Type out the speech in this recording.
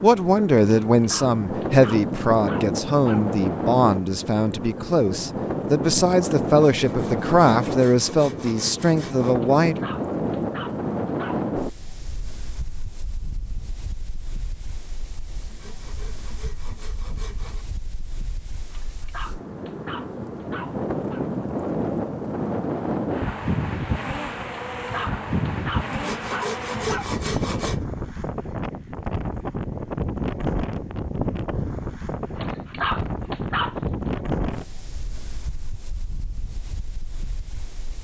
What wonder that when some heavy prod gets home, the bond is found to be close, that besides the fellowship of the craft there is felt the strength of a wider